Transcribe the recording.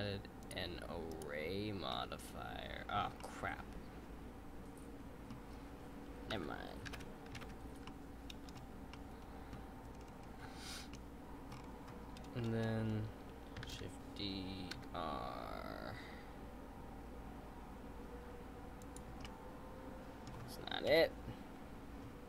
an array modifier. Oh crap. Never mind. And then Shift D R. That's not it.